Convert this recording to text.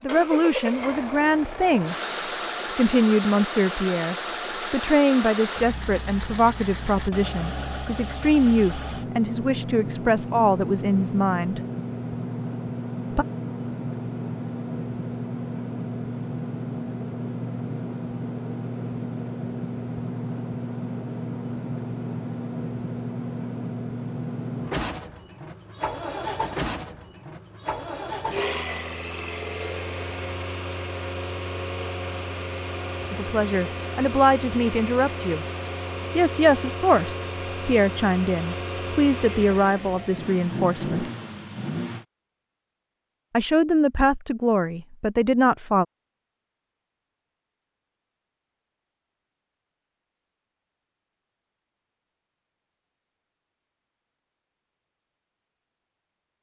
The Revolution was a grand thing, continued Monsieur Pierre, betraying by this desperate and provocative proposition his extreme youth and his wish to express all that was in his mind. Pleasure, and obliges me to interrupt you. Yes, of course, Pierre chimed in, pleased at the arrival of this reinforcement. I showed them the path to glory, but they did not follow.